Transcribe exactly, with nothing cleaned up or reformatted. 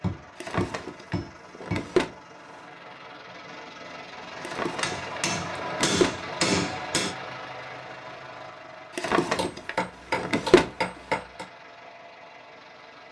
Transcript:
(no speech)